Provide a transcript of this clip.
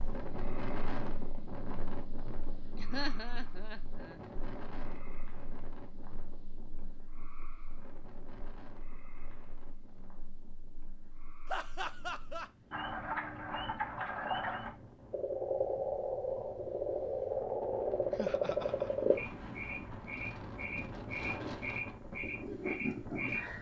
(no speech)